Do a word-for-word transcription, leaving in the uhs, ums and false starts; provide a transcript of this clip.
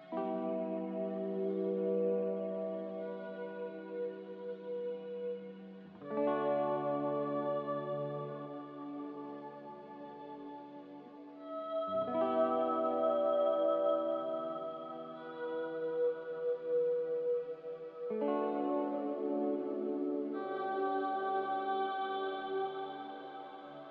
(no speech)